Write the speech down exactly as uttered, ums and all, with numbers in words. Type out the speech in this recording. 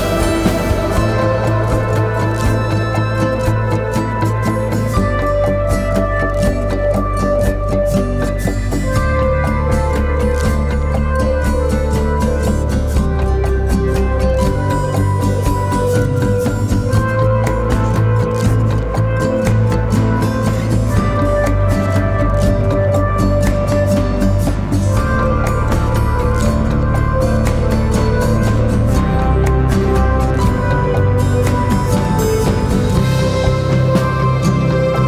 (no speech)